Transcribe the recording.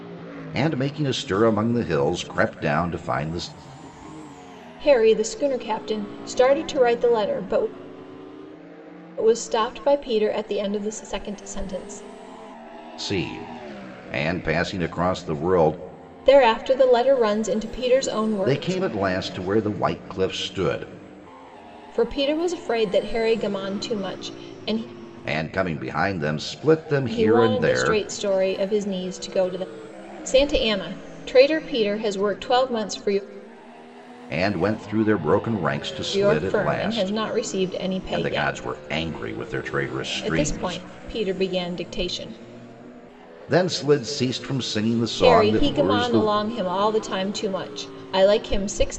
and making a stir among the hills, crept down to find the... Harry, the schooner captain, started to write the letter, but was stopped by Peter at the end of the second sentence. See, and passing across the world. Thereafter the letter runs into Peter's own words. They came at last to where the white cliff stood. For Peter was afraid that Harry gammoned too much, and coming behind them, split them here and there. He wanted the straight story of his knees to go to them. Santa Anna, Trader Peter has worked 12 months for you, and went through their broken ranks to split at last, and has not received any pay and the yet. Gods were angry with their traitorous streams. At this point, Peter began dictation. Then Slid ceased from singing the song Harry, he gammoned along him all the time too much. I like him 6